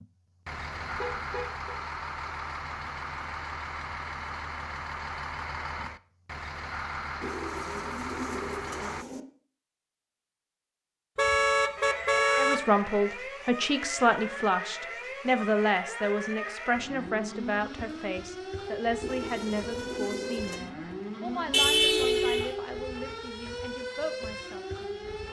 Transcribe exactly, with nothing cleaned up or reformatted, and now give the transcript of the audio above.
I was rumpled, her cheeks slightly flushed. Nevertheless, there was an expression of rest about her face that Leslie had never before seen there. All my life, as long as I live, I will live for you and devote myself to you.